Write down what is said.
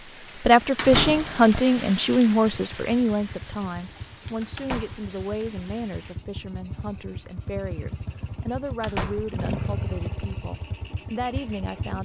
But after fishing, hunting, and shoeing horses for any length of time, one soon gets into the ways and manners of fishermen, hunters, and farriers, and other rather rude and uncultivated people. And that evening I found